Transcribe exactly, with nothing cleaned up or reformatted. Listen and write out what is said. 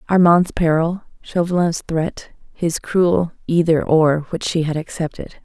Armand's peril, Chauvelin's threat, his cruel either-or which she had accepted.